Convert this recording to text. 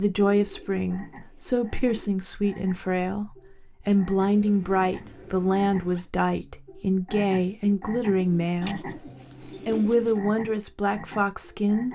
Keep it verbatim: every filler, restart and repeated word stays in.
The joy of spring, so piercing sweet and frail, And blinding bright the land was dight In gay and glittering mail. And with a wondrous black fox skin